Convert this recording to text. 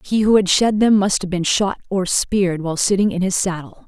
He who had shed them must have been shot or speared while sitting in his saddle.